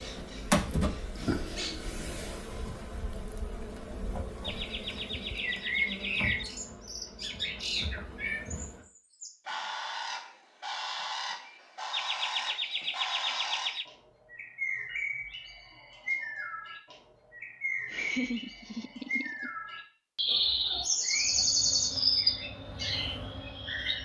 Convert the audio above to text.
(no speech)